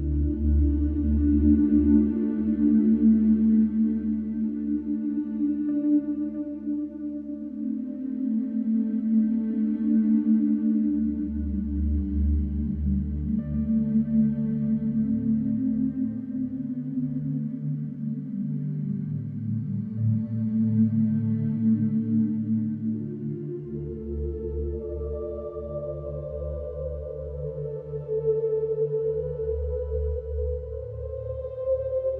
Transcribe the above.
(no speech)